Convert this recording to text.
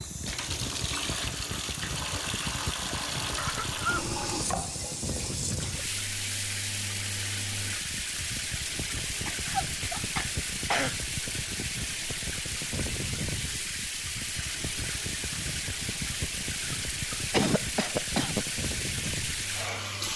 (no speech)